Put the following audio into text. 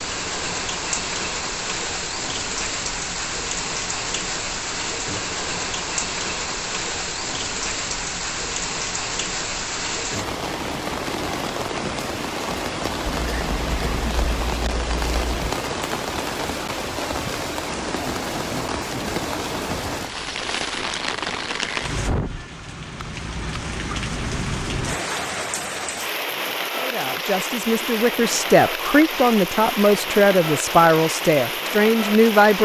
Just as Mr. Wicker's step creaked on the topmost tread of the spiral stair, strange new vibration